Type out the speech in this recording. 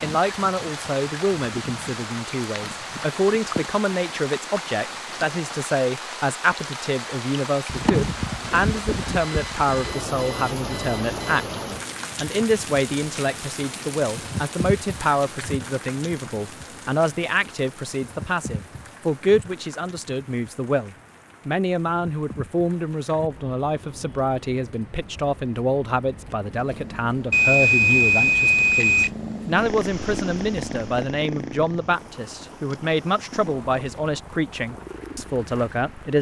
In like manner also the will may be considered in two ways, according to the common nature of its object, that is to say, as appetitive of universal good, and as the determinate power of the soul having a determinate act. And in this way the intellect precedes the will, as the motive power precedes the thing movable, and as the active precedes the passive. For good which is understood moves the will. Many a man who had reformed and resolved on a life of sobriety has been pitched off into old habits by the delicate hand of her whom he was anxious to please. Now there was in prison a minister by the name of John the Baptist, who had made much trouble by his honest preaching. It's full to look at. It is